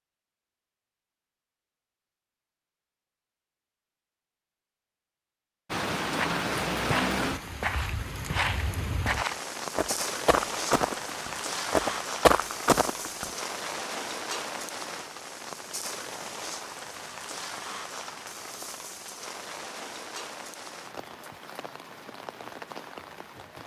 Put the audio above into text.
(no speech)